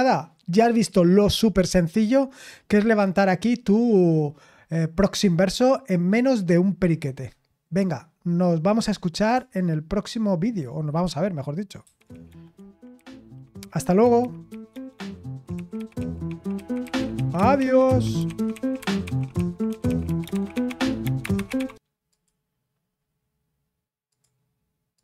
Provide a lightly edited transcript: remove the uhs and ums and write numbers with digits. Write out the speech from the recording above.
Nada, ya has visto lo súper sencillo que es levantar aquí tu proxy inverso en menos de un periquete. Venga, nos vamos a escuchar en el próximo vídeo, o nos vamos a ver, mejor dicho. Hasta luego. Adiós.